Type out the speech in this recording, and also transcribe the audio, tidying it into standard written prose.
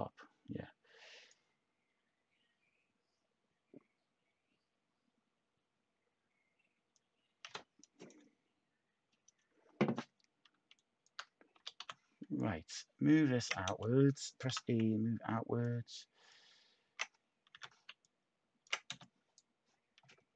up. Yeah. Right, move this outwards. Press E, move outwards.